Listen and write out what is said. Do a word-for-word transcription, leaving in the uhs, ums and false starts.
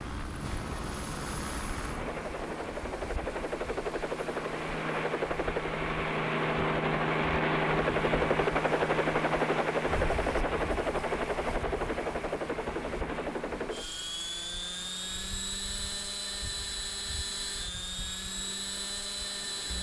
(no speech)